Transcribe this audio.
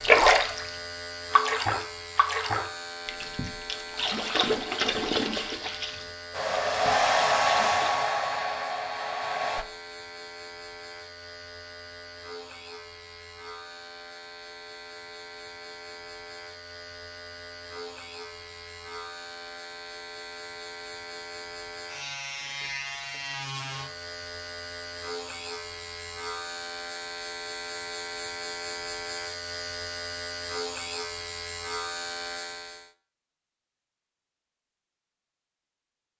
(no speech)